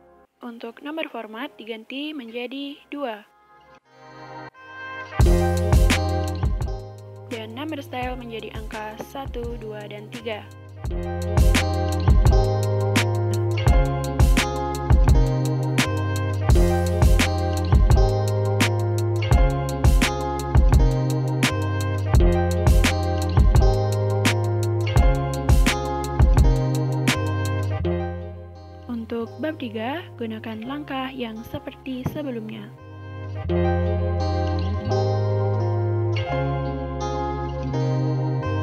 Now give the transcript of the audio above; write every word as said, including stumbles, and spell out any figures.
Untuk nomor format diganti menjadi dua. Dan number style menjadi angka satu, dua, dan tiga. Untuk bab tiga, gunakan langkah yang seperti sebelumnya.